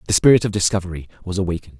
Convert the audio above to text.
The spirit of discovery was awakened.